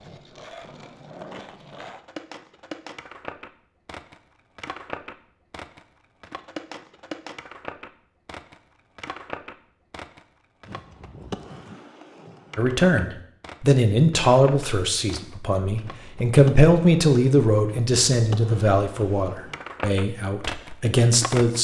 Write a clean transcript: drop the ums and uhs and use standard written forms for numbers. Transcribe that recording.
I returned. Then an intolerable thirst seized upon me and compelled me to leave the road and descend into the valley for water. Way out against the